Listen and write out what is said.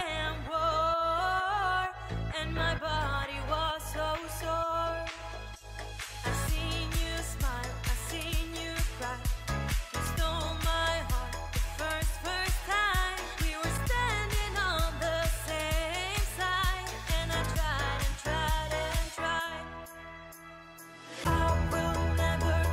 and war, and my body was so sore. I seen you smile, I seen you cry. You stole my heart the first time. We were standing on the same side, and I tried and tried and tried. I will never